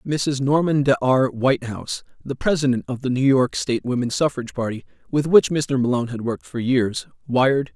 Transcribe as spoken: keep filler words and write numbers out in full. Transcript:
Missus Norman de R. Whitehouse, the president of the New York State Women's Suffrage Party, with which Mister Malone had worked for years, wired,